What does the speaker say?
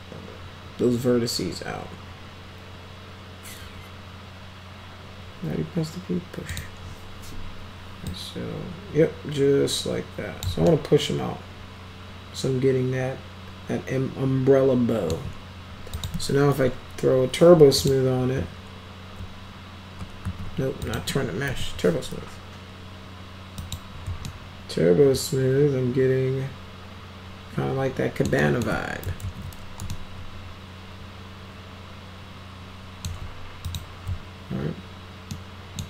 those vertices out. Now you press the push. So, yep, just like that. So I want to push them out. So I'm getting that umbrella bow. So now if I throw a turbo smooth on it, nope, not turn the mesh, turbo smooth. Turbo smooth, I'm getting kind of like that cabana vibe. Alright.